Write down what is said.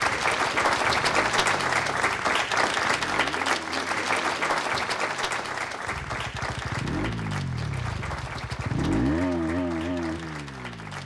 (no speech)